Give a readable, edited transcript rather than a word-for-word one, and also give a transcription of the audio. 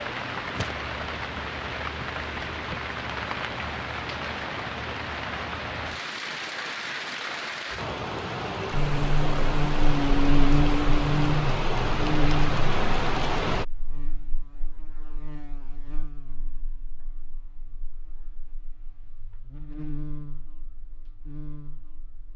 (no speech)